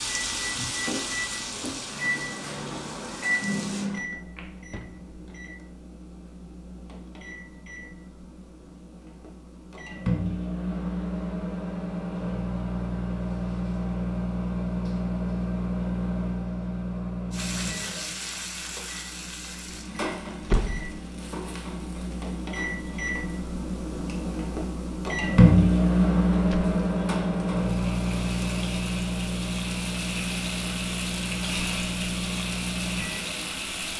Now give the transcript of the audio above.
(no speech)